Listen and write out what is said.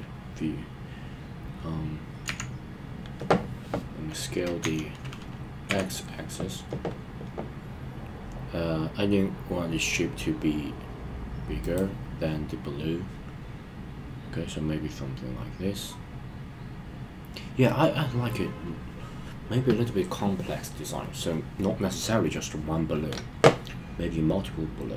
view. Let me scale the x-axis. I didn't want the shape to be bigger than the blue. Okay, so maybe something like this. Yeah, I like it. Maybe a little bit complex design, so not necessarily just one balloon, maybe multiple balloons.